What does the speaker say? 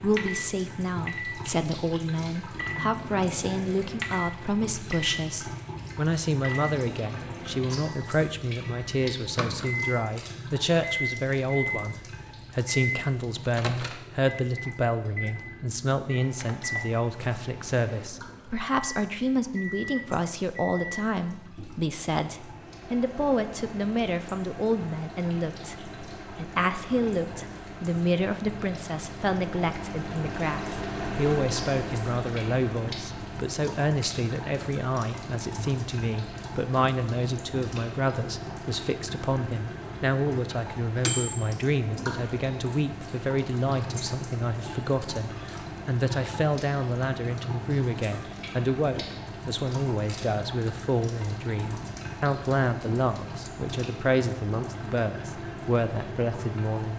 "We'll be safe now," said the old man, half rising and looking out from his bushes. "When I see my mother again, she will not reproach me that my tears were so soon dried." The church was a very old one, had seen candles burning, heard the little bell ringing, and smelt the incense of the old Catholic service. "Perhaps our dream has been waiting for us here all the time," they said. And the poet took the mirror from the old man and looked. And as he looked, the mirror of the princess fell neglected in the grass. He always spoke in rather a low voice, but so earnestly that every eye, as it seemed to me, but mine and those of 2 of my brothers, was fixed upon him. Now all that I can remember of my dream is that I began to weep for very delight of something I have forgotten, and that I fell down the ladder into the room again, and awoke, as one always does with a fall in a dream. How glad the larks, which are the praise of amongst the birds, were that blessed morning!